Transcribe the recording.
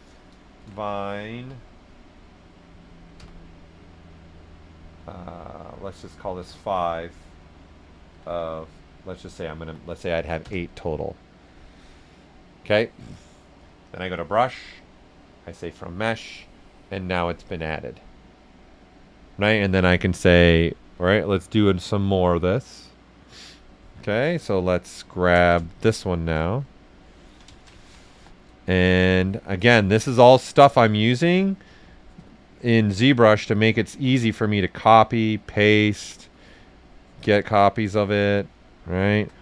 Vine. Let's just call this 5 of, let's just say let's say I'd have 8 total. Okay. Then I go to brush. I say from mesh, and now it's been added. Right, and then I can say, all right, let's do some more of this. Okay, so let's grab this one now. And again, this is all stuff I'm using in ZBrush to make it easy for me to copy, paste, get copies of it, right?